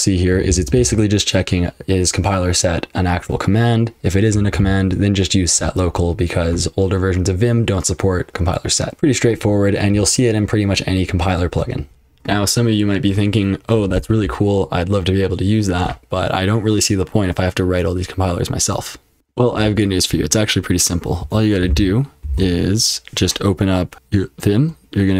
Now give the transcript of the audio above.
see here is it's basically just checking, is compiler set an actual command? If it isn't a command, then just use set local, because older versions of Vim don't support compiler set. Pretty straightforward, and you'll see it in pretty much any compiler plugin. Now, some of you might be thinking, oh, that's really cool, I'd love to be able to use that, but I don't really see the point if I have to write all these compilers myself. Well, I have good news for you. It's actually pretty simple. All you got to do is just open up your Vim. You're going